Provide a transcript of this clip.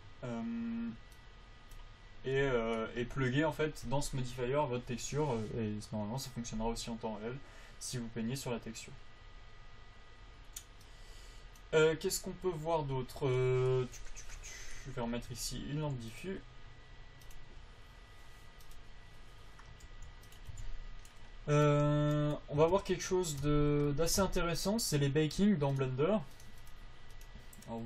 et plugger en fait dans ce modifier votre texture, et normalement ça fonctionnera aussi en temps réel si vous peignez sur la texture. Qu'est-ce qu'on peut voir d'autre? Je vais remettre ici une lampe diffus. On va voir quelque chose d'assez intéressant, c'est les bakings dans Blender.